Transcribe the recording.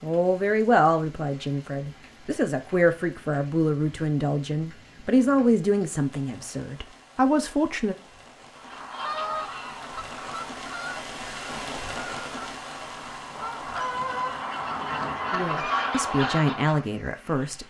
"Oh, very well," replied Jimfred. "This is a queer freak for our Boolooroo to indulge in, but he's always doing something absurd." "I was fortunate." It must be a giant alligator at first,